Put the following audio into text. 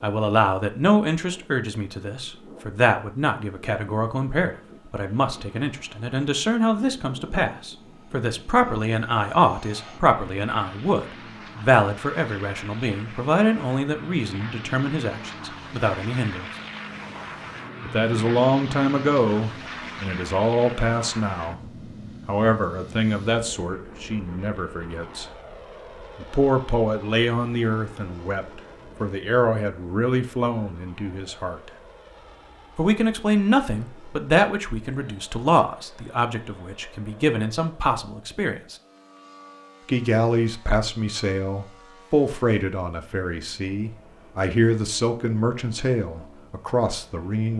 I will allow that no interest urges me to this, for that would not give a categorical imperative, but I must take an interest in it and discern how this comes to pass. For this properly an I ought is properly an I would, valid for every rational being, provided only that reason determine his actions, without any hindrance. But that is a long time ago, and it is all past now. However, a thing of that sort she never forgets. The poor poet lay on the earth and wept, for the arrow had really flown into his heart. For we can explain nothing but that which we can reduce to laws, the object of which can be given in some possible experience. Ski galleys past me sail, full freighted on a fairy sea. I hear the silken merchants hail across the ringing